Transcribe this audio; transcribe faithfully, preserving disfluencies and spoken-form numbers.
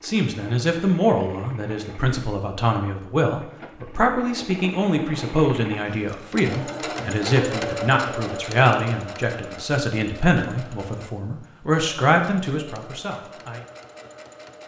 It seems then as if the moral law, that is, the principle of autonomy of the will, were properly speaking only presupposed in the idea of freedom, and as if we could not prove its reality and objective necessity independently, well for the former, or ascribe them to his proper self. I